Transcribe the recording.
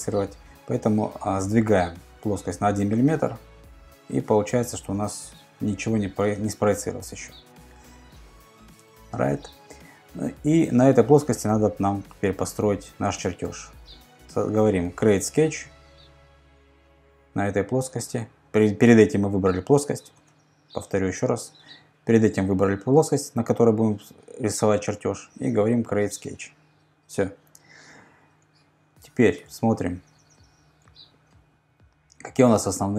Поэтому сдвигаем плоскость на 1 мм, и получается, что у нас ничего не спроецировалось еще. И на этой плоскости надо нам теперь построить наш чертеж. Говорим Create Sketch на этой плоскости. Перед этим мы выбрали плоскость. Повторю еще раз. Перед этим выбрали плоскость, на которой будем рисовать чертеж. И говорим Create Sketch. Все. Теперь смотрим, какие у нас основные